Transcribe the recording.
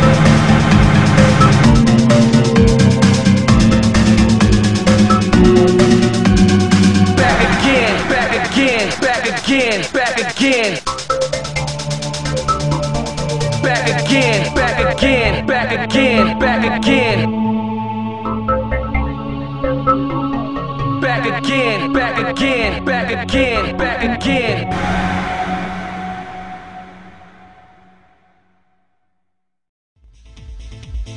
Back again.